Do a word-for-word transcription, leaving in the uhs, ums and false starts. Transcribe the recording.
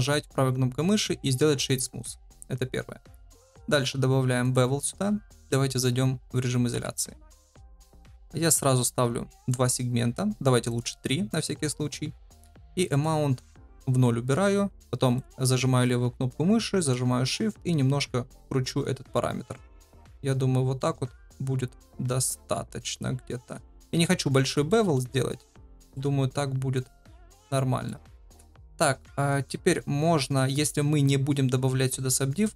нажать правой кнопкой мыши и сделать Shade Smooth. Это первое. Дальше добавляем Bevel сюда. Давайте зайдем в режим изоляции. Я сразу ставлю два сегмента. Давайте лучше три на всякий случай. И Amount в ноль убираю. Потом зажимаю левую кнопку мыши, зажимаю Shift и немножко кручу этот параметр. Я думаю, вот так вот будет достаточно где-то. Я не хочу большой Bevel сделать. Думаю, так будет нормально. Так, а теперь можно, если мы не будем добавлять сюда SubDiv,